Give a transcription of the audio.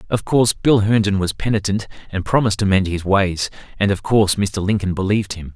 Of course, Bill Herndon was penitent and promised to mend his ways, and of course Mr. Lincoln believed him.